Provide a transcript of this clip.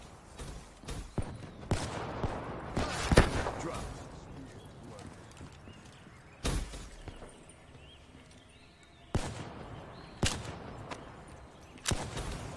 (no speech)